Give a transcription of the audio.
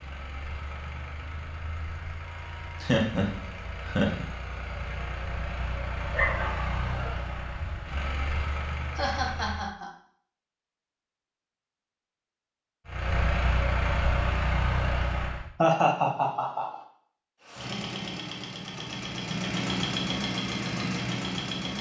(no speech)